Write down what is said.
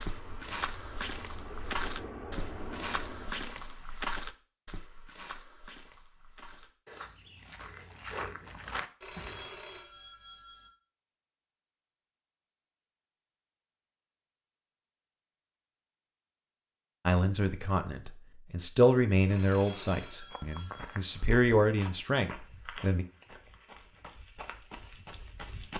Islands are the continent, and still remain in their old sites, whose superiority in strength than the